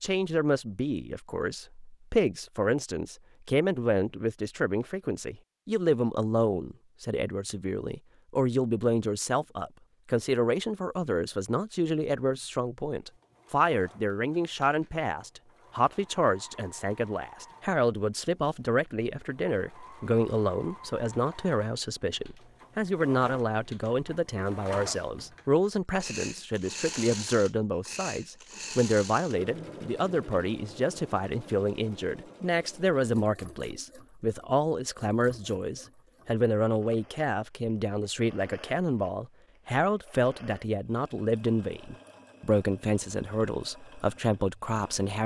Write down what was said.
change there must be, of course. Pigs, for instance, came and went with disturbing frequency. "You leave them alone," said Edward severely, "or you'll be blowing yourself up." Consideration for others was not usually Edward's strong point. Fired their ringing shot and passed, hotly charged and sank at last. Harold would slip off directly after dinner, going alone so as not to arouse suspicion, as we were not allowed to go into the town by ourselves. Rules and precedents should be strictly observed on both sides. When they're violated, the other party is justified in feeling injured. Next, there was the marketplace, with all its clamorous joys, and when a runaway calf came down the street like a cannonball, Harold felt that he had not lived in vain. Broken fences and hurdles, of trampled crops and